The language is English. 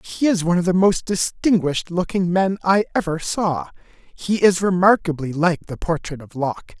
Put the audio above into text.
He is one of the most distinguished-looking men I ever saw. He is remarkably like the portrait of Locke,